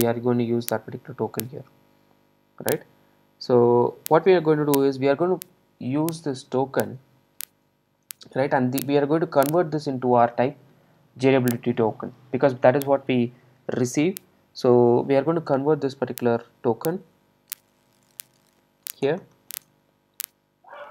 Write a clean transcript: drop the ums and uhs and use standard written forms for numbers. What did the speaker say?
we are going to use that particular token here, right? So what we are going to do is we are going to use this token, right, and we are going to convert this into our type JWT token, because that is what we receive. So we are going to convert this particular token here,